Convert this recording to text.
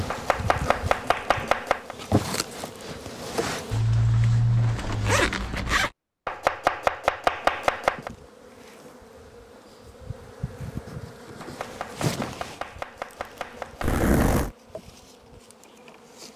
(no speech)